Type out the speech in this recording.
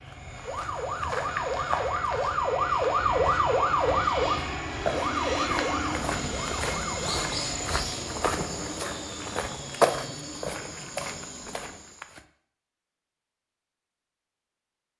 (no speech)